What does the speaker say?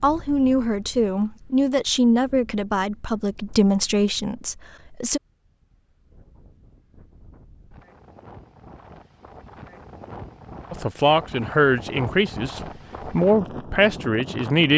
All who knew her, too, knew that she never could abide public demonstrations. So the flocks and herds increases, more pasturage is needed.